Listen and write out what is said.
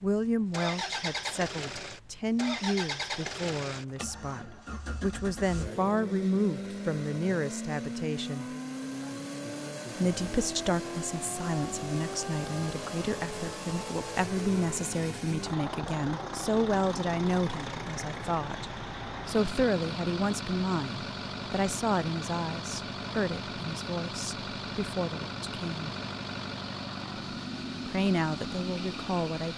William Welch had settled 10 years before on this spot, which was then far removed from the nearest habitation. In the deepest darkness and silence of the next night, I made a greater effort than it will ever be necessary for me to make again. So well did I know him, as I thought. So thoroughly had he once been mine, that I saw it in his eyes, heard it in his voice, before the words came. Pray now that they will recall what I